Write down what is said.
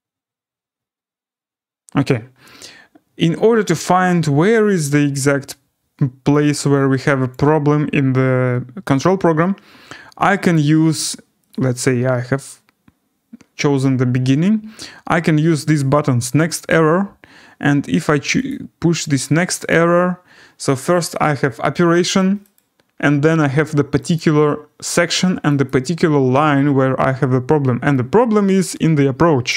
Okay, in order to find where is the exact place where we have a problem in the control program, I can use, let's say I have chosen the beginning, I can use these buttons, next error, and if I push this next error, so first I have operation, and then I have the particular section and the particular line where I have the problem, and the problem is in the approach.